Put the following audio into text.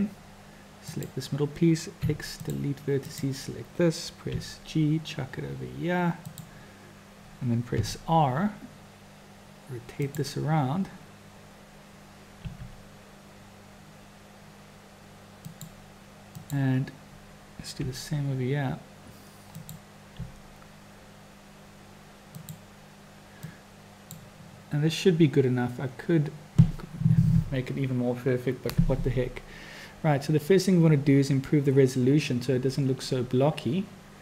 select this middle piece, X, delete vertices, select this, press G, chuck it over here, and then press R, rotate this around, and let's do the same over here. And this should be good enough. I could make it even more perfect, but what the heck. Right, so the first thing we want to do is improve the resolution so it doesn't look so blocky.